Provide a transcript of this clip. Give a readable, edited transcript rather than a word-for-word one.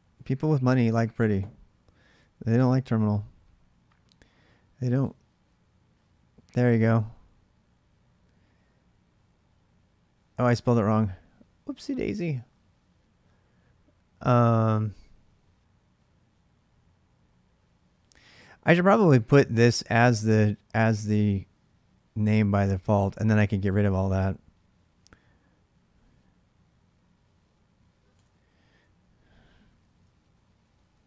People with money like pretty. They don't like terminal. They don't. There you go. Oh, I spelled it wrong. Whoopsie daisy. I should probably put this as the name by default, and then I can get rid of all that.